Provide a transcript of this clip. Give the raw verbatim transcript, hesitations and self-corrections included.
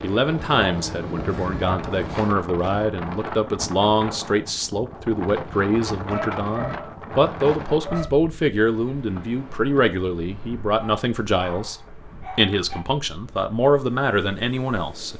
Eleven times had Winterborne gone to that corner of the ride and looked up its long, straight slope through the wet grays of winter dawn. But though the postman's bowed figure loomed in view pretty regularly, he brought nothing for Giles. In his compunction, thought more of the matter than anyone else,